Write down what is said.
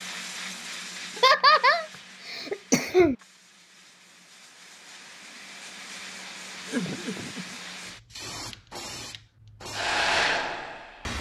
(no speech)